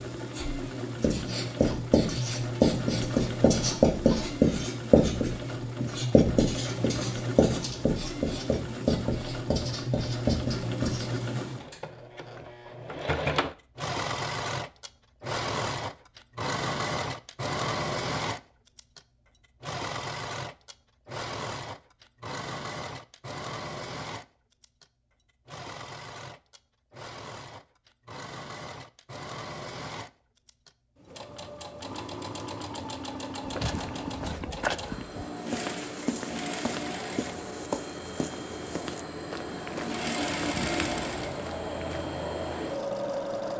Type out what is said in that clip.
(no speech)